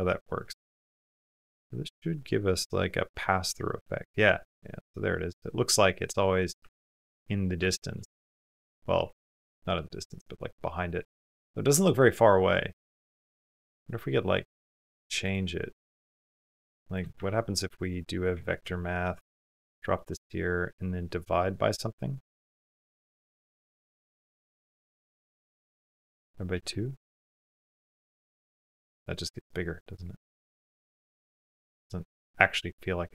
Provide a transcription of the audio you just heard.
how that works. This should give us like a pass-through effect. Yeah, so there it is. It looks like it's always in the distance. Well, not in the distance, but like behind it. So it doesn't look very far away. What if we could like change it? Like what happens if we do a vector math, drop this here, and then divide by something? Or by 2? That just gets bigger, doesn't it? Doesn't actually feel like